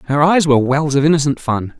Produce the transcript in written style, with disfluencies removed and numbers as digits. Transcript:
Her eyes were wells of innocent fun.